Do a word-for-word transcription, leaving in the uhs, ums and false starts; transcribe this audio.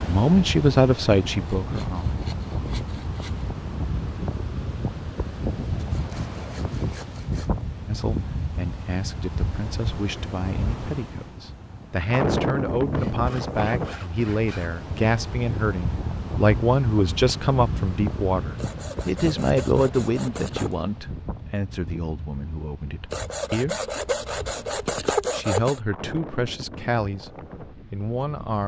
The moment she was out of sight, she broke her arm. And asked if the princess wished to buy any petticoats. The hands turned Odin upon his back, and he lay there, gasping and hurting, like one who has just come up from deep water. "It is my lord the wind that you want," answered the old woman who opened it. "Here?" She held her two precious callies in one arm